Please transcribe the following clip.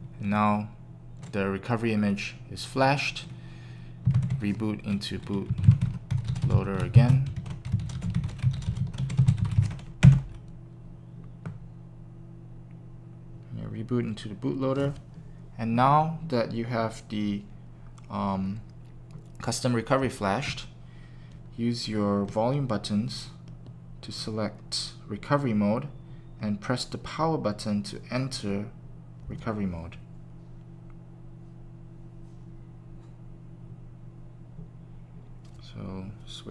Now the recovery image is flashed. Reboot into bootloader again. Reboot into the bootloader, and now that you have the custom recovery flashed, use your volume buttons to select recovery mode and press the power button to enter recovery mode. So